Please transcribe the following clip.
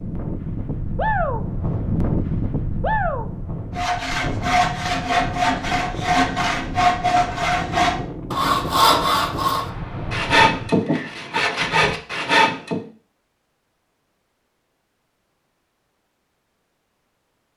(no speech)